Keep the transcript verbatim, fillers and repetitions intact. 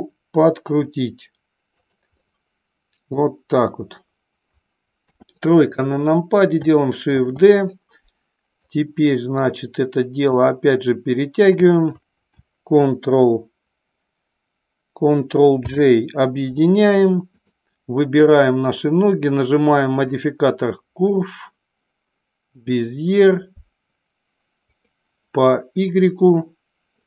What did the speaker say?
подкрутить. Вот так вот. Тройка на нампаде, делаем Shift D. Теперь, значит, это дело опять же перетягиваем. Ctrl, Ctrl-J объединяем. Выбираем наши ноги, нажимаем модификатор Curve, Bezier, по Y